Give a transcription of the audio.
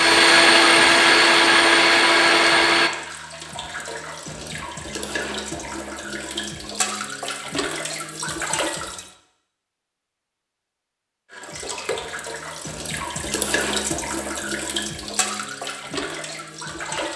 (no speech)